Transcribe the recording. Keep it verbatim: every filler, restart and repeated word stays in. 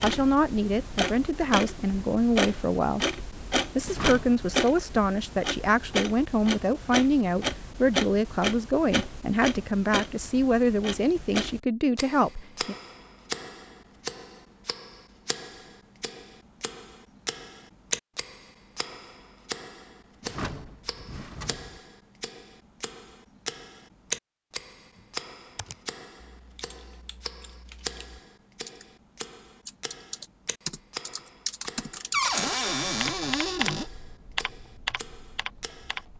I shall not need it. I've rented the house, and am going away for a while." Missus Perkins was so astonished that she actually went home without finding out where Julia Cloud was going, and had to come back to see whether there was anything she could do to help.